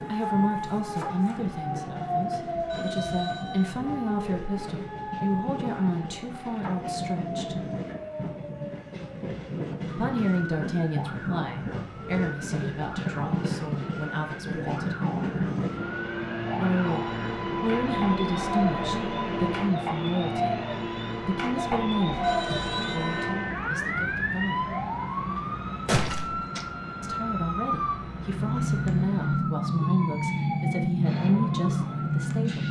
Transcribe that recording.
I have remarked also another thing, said Athos, which is that, in firing off your pistol, you hold your arm too far outstretched. Upon hearing D'Artagnan's reply, Aramis seemed about to draw his sword when Athos prevented him. Learn how to distinguish the king from royalty. The king is but a man, royalty is the gift of God. He's tired already. He froths at the mouth, whilst mine looks as if he had only just left the stable.